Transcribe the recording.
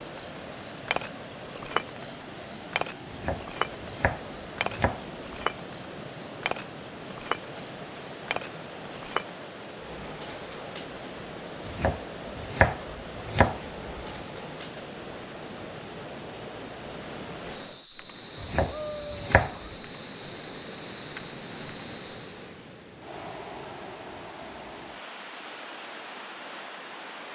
(no speech)